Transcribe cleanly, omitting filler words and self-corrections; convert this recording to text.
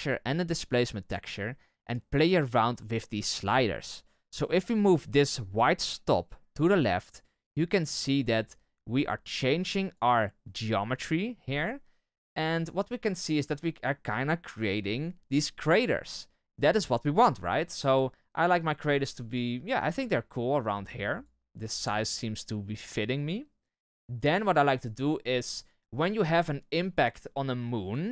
and a displacement texture and play around with these sliders. So if we move this white stop to the left, you can see that we are changing our geometry here. And what we can see is that we are kind of creating these craters. That is what we want, right? So I like my craters to be, yeah, I think they're cool around here. This size seems to be fitting me. Then what I like to do is when you have an impact on a moon,